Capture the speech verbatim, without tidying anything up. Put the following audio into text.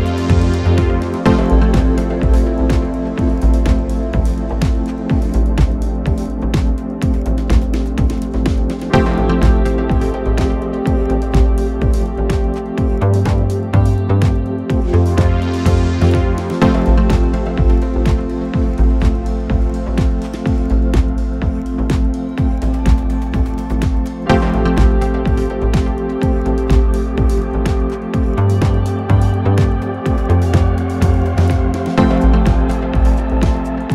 (no speech)